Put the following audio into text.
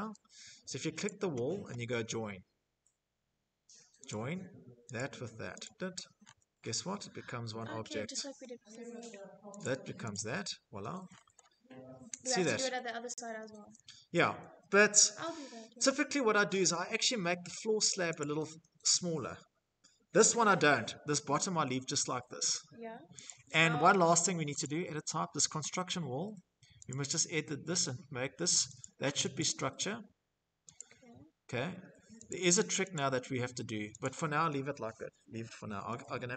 So if you click the wall and you go join that with that, guess what? It becomes one object. Just like we did with the road. That becomes that. Voila. See that? Do it at the other side as well. Yeah, but I'll do that, yeah. Typically what I do is I actually make the floor slab a little smaller. This one I don't. This bottom I leave just like this. Yeah. And one last thing we need to do, edit type, this construction wall. We must just edit this and make this. That should be structure. Okay. There is a trick now that we have to do, but for now leave it like that. Leave it for now. I'm gonna